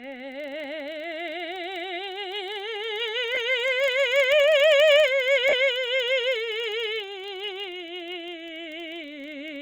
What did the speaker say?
(no speech)